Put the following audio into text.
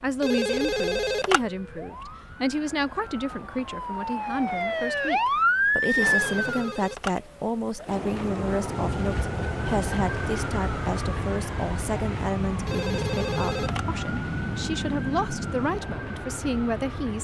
As Louise improved, he had improved, and he was now quite a different creature from what he had been the first week. But it is a significant fact that almost every humorist of note has had this type as the first or second element in his pick-up. Caution, she should have lost the right moment for seeing whether he's